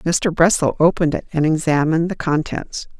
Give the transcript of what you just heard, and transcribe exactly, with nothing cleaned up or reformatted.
Mister Bressel opened it and examined the contents.